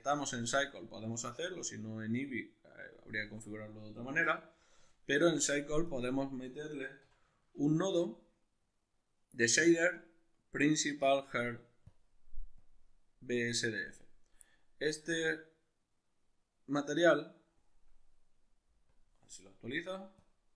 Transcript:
Estamos en Cycle, podemos hacerlo, si no en Eevee habría que configurarlo de otra manera, pero en Cycle podemos meterle un nodo de shader principal her BSDF. Este material, si lo actualiza,